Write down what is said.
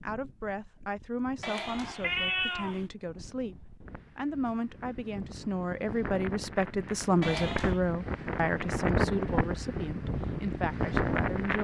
Out of breath, I threw myself on a sofa, pretending to go to sleep. And the moment I began to snore, everybody respected the slumbers of Pierrot, prior to some suitable recipient. In fact, I should rather enjoy